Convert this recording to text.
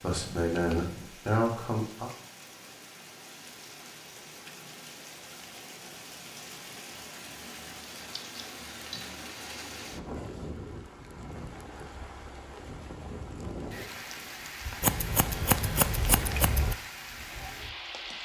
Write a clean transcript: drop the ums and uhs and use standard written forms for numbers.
possibly then now come up.